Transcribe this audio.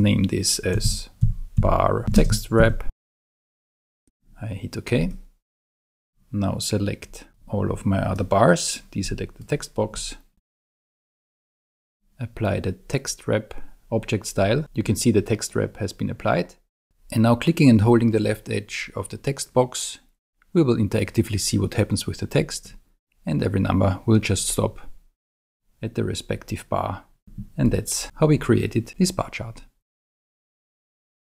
name this as bar text wrap. I hit OK. Now select all of my other bars, deselect the text box, apply the text wrap object style. You can see the text wrap has been applied. And now clicking and holding the left edge of the text box, we will interactively see what happens with the text, and every number will just stop at the respective bar. And that's how we created this bar chart.